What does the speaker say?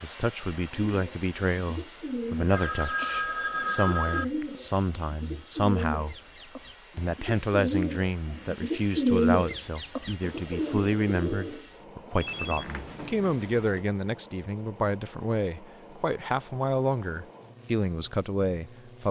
This touch would be too like a betrayal of another touch, somewhere, sometime, somehow, in that tantalizing dream that refused to allow itself either to be fully remembered or quite forgotten. We came home together again the next evening, but by a different way, quite half a mile longer. Feeling was cut away.